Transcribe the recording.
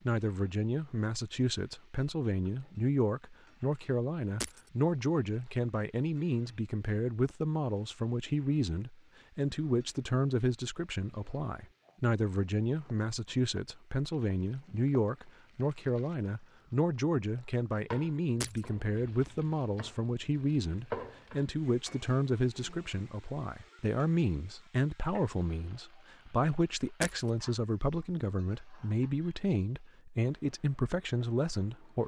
Neither Virginia, Massachusetts, Pennsylvania, New York, North Carolina, nor Georgia can by any means be compared with the models from which he reasoned, and to which the terms of his description apply. Neither Virginia, Massachusetts, Pennsylvania, New York, North Carolina, nor Georgia can by any means be compared with the models from which he reasoned, and to which the terms of his description apply. They are means, and powerful means, by which the excellences of republican government may be retained, and its imperfections lessened or